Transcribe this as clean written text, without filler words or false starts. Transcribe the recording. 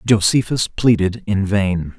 Josephus pleaded in vain.